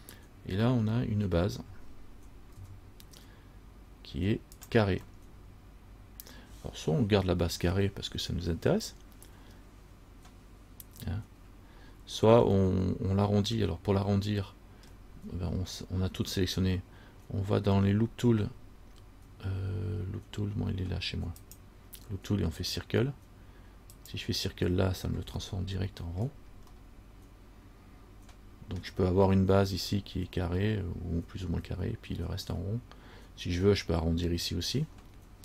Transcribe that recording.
Et là on a une base qui est carrée. Alors soit on garde la base carrée parce que ça nous intéresse, soit on l'arrondit. Alors pour l'arrondir, on a tout sélectionné, on va dans les loop tools, moi il est là chez moi, loop tool, et on fait circle. Si je fais circle là, ça me le transforme direct en rond. Donc je peux avoir une base ici qui est carrée, ou plus ou moins carrée, et puis le reste en rond. Si je veux, je peux arrondir ici aussi.